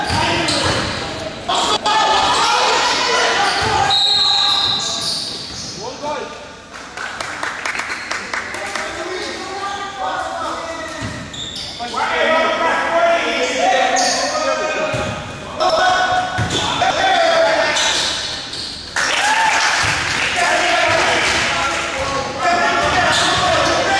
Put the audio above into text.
(no speech)